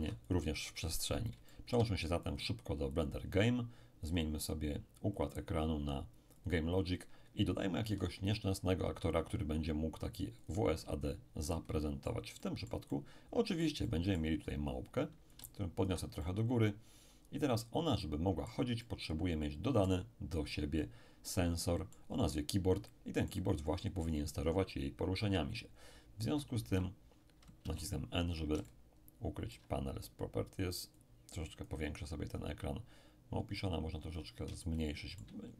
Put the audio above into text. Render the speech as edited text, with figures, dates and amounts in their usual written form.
również w przestrzeni. Przełączmy się zatem szybko do Blender Game, zmieńmy sobie układ ekranu na Game Logic i dodajmy jakiegoś nieszczęsnego aktora, który będzie mógł taki WSAD zaprezentować. W tym przypadku oczywiście będziemy mieli tutaj małpkę, którą podniosę trochę do góry i teraz ona, żeby mogła chodzić, potrzebuje mieć dodany do siebie sensor o nazwie keyboard i ten keyboard właśnie powinien sterować jej poruszeniami się. W związku z tym nacisnę N, żeby ukryć panel z Properties. Troszeczkę powiększę sobie ten ekran. Małpiszona można troszeczkę zmniejszyć.